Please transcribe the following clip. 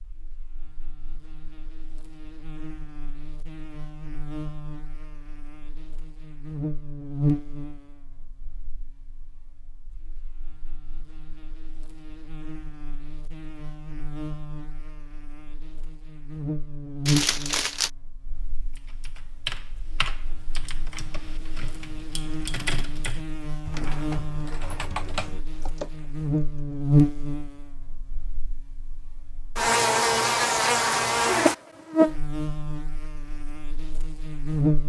(no speech)